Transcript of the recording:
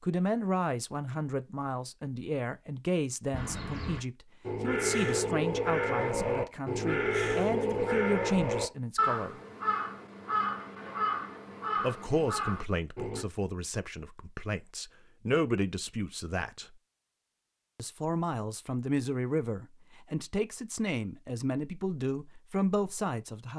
Could a man rise 100 miles in the air and gaze thence upon Egypt, he would see the strange outlines of that country and the peculiar changes in its color. Of course complaint books are for the reception of complaints. Nobody disputes that. It is 4 miles from the Missouri River, and takes its name, as many people do, from both sides of the